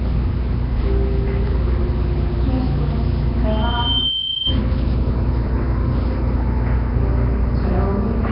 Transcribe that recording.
(no speech)